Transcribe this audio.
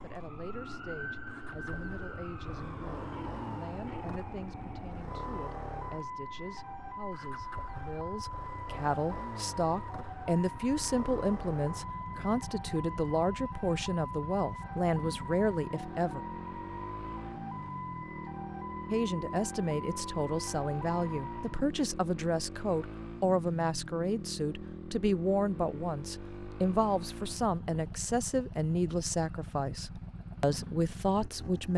but at a later stage, as in the Middle Ages and Rome, land and the things pertaining to it, as ditches, houses, mills, cattle, stock, and the few simple implements constituted the larger portion of the wealth. Land was rarely, if ever, occasion to estimate its total selling value. The purchase of a dress coat or of a masquerade suit to be worn but once involves for some an excessive and needless sacrifice, as with thoughts which